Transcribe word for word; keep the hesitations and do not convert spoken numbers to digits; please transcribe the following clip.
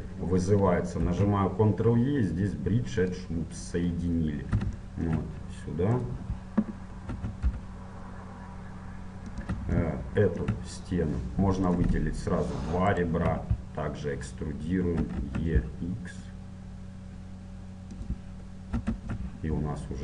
вызывается. Нажимаю контрол-E, здесь Bridge Edge Loops соединили. Вот, сюда. Эту стену можно выделить сразу два ребра. Также экструдируем E X. И у нас уже